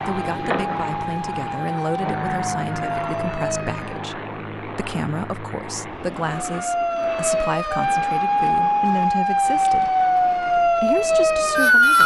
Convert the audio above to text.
So we got the big biplane together and loaded it with our scientifically compressed baggage. The camera, of course, the glasses, a supply of concentrated food, known to have existed. Here's just a survival